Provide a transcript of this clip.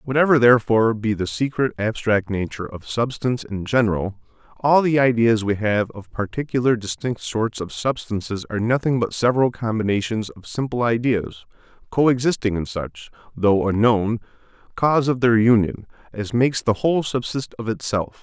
Whatever therefore be the secret abstract nature of substance in general, all the ideas we have of particular distinct sorts of substances are nothing but several combinations of simple ideas, coexisting in such, though unknown, cause of their union, as makes the whole subsist of itself.